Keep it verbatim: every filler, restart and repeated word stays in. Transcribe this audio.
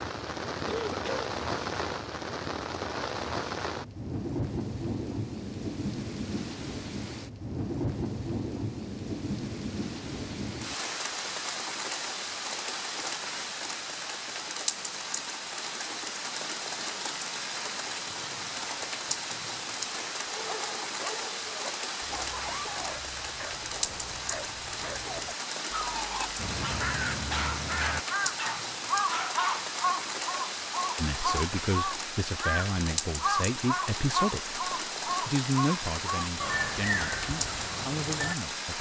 Because this affair I may bold to say is episodic. It is no part of any general account, however one